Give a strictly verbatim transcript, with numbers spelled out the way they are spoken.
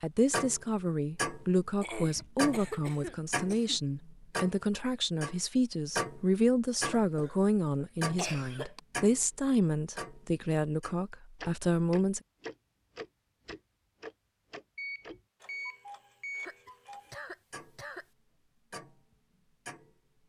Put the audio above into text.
At this discovery, Lecoq was overcome with consternation, and the contraction of his features revealed the struggle going on in his mind. "This diamond," declared Lecoq, after a moment.